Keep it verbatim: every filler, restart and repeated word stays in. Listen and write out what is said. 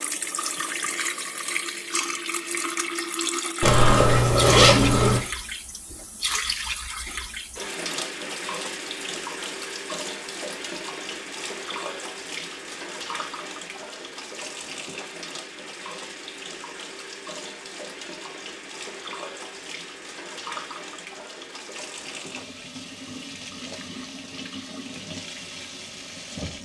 (no speech)